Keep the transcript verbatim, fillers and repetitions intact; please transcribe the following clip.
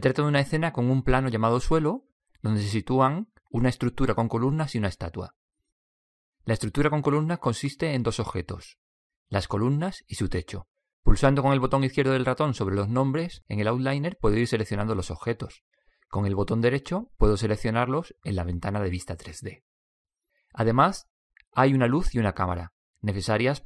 Trata de una escena con un plano llamado suelo, donde se sitúan una estructura con columnas y una estatua. La estructura con columnas consiste en dos objetos, las columnas y su techo. Pulsando con el botón izquierdo del ratón sobre los nombres en el outliner puedo ir seleccionando los objetos. Con el botón derecho puedo seleccionarlos en la ventana de vista tres D. Además, hay una luz y una cámara, necesarias